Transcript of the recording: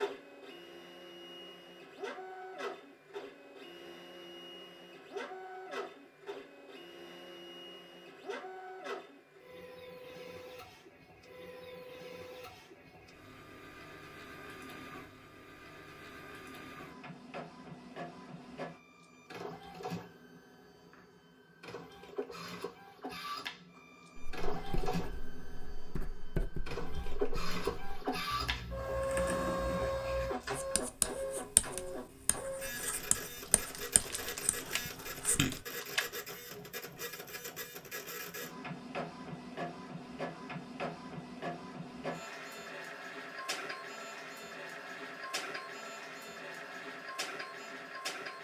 (no speech)